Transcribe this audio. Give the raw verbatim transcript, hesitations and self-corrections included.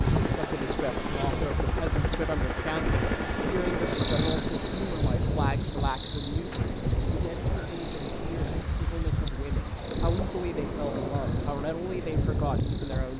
Such a distressed author, the peasant put under scoundrels, fearing that the general humor might flag for lack of amusement, began to engage in the sneers and evilness of women, how easily they fell in love, how readily they forgot even their own